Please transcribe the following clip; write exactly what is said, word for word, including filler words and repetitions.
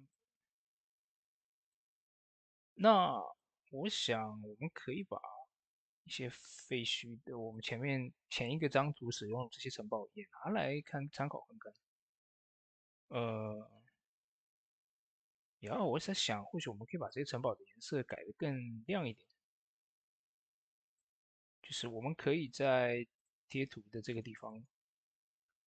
那我想我们可以把一些废墟的，我们前面前一个章组使用的这些城堡也拿来看参考看看。呃，然后我在想，或许我们可以把这些城堡的颜色改得更亮一点。就是我们可以在贴图的这个地方